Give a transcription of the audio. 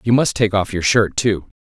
You must take off your shirt too.